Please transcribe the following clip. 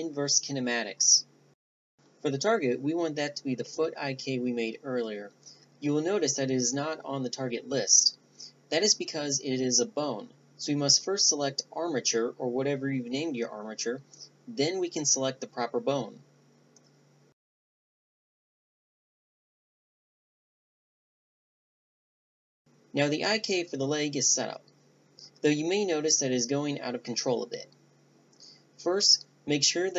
inverse kinematics. For the target, we want that to be the foot IK we made earlier. You will notice that it is not on the target list. That is because it is a bone. So we must first select armature, or whatever you've named your armature, then we can select the proper bone. Now the IK for the leg is set up, though you may notice that it is going out of control a bit. First, make sure that